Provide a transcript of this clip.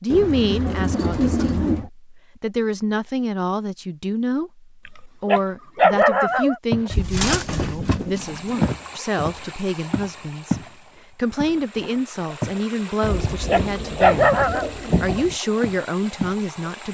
Do you mean, asked Augustine, that there is nothing at all that you do know? Or that of the few things you do not know, this is one? Yourself to pagan husbands, complained of the insults and even blows which they had to bear. Are you sure your own tongue is not to